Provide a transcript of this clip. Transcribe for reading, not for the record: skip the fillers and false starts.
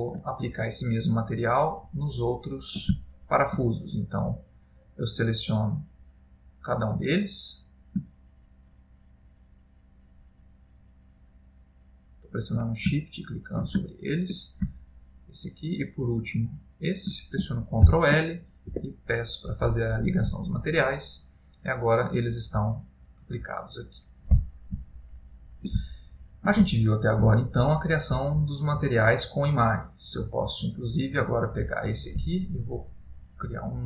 aplicar esse mesmo material nos outros parafusos. Então, eu seleciono cada um deles. Estou pressionando Shift e clicando sobre eles. Esse aqui e, por último, esse. Pressiono Ctrl L e peço para fazer a ligação dos materiais. E agora eles estão aplicados aqui. A gente viu até agora, então, a criação dos materiais com imagens. Eu posso, inclusive, agora pegar esse aqui e vou criar um